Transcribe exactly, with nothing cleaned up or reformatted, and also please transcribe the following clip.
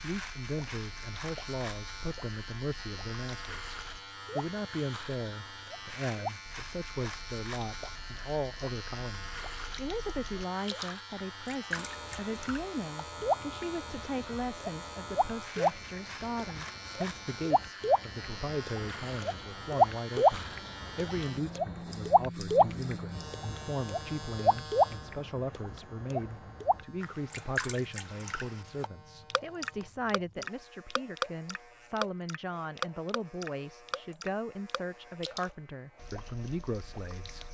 Loose indentures and harsh laws put them at the mercy of their masters. It would not be unfair to add that such was their lot in all other colonies. Elizabeth Eliza had a present of a piano, where she was to take lessons of the postmaster's daughter. Hence the gates of the proprietary colonies were flung wide open. Every inducement was offered to immigrants in the form of cheap land, and special efforts were made to increase the population by importing servants. It was decided that Mister Peterkin, Solomon John, and the little boys should go in search of a carpenter. From the Negro slaves,